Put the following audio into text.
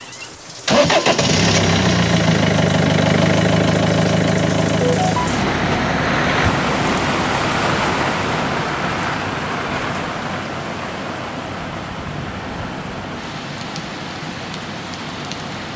(no speech)